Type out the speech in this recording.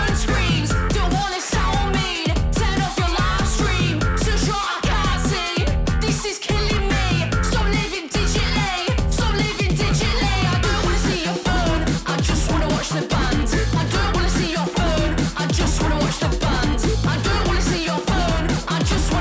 (no speech)